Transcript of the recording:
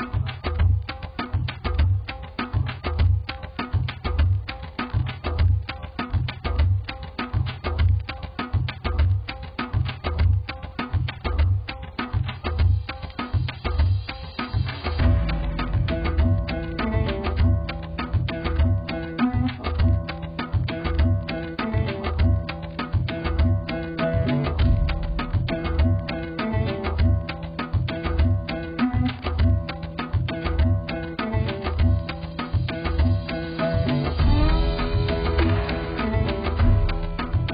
(no speech)